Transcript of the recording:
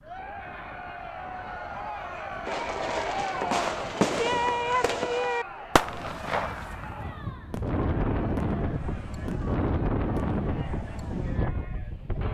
(no speech)